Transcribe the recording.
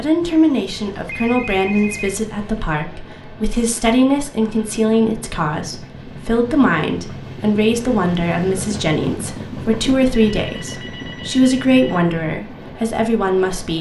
sudden termination of Colonel Brandon's visit at the park, with his steadiness in concealing its cause, filled the mind and raised the wonder of Mrs. Jennings for 2 or 3 days. She was a great wonderer, as everyone must be